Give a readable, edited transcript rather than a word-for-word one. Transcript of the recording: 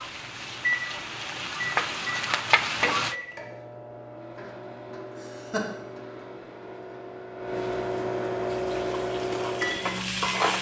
(no speech)